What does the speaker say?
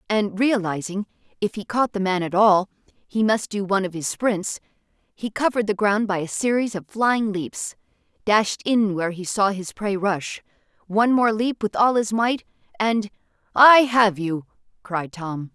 and realizing if he caught the man at all, he must do one of his sprints, he covered the ground by a series of flying leaps, dashed in where he saw his prey rush. One more leap with all his might, and, "I have you!" cried Tom.